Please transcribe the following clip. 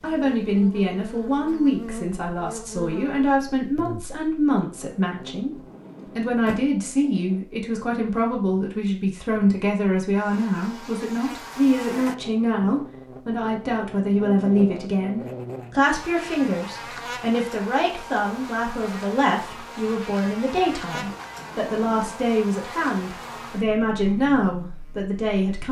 I have only been in Vienna for 1 week since I last saw you, and I've spent months and months at Matching. And when I did see you, it was quite improbable that we should be thrown together as we are now, was it not? He is at Matching now, and I doubt whether he will ever leave it again. Clasp your fingers, and if the right thumb lap over the left, you were born in the daytime. That the last day was at hand, they imagined now that the day had come.